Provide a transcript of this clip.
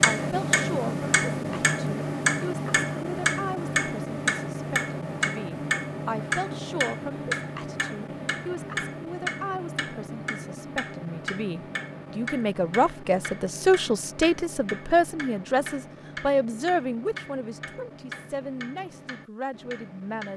I felt sure from his attitude he was asking whether I was the person he suspected me to be. I felt sure from his attitude he was asking whether I was the person he suspected me to be. You can make a rough guess at the social status of the person he addresses by observing which one of his 27 nicely graduated manners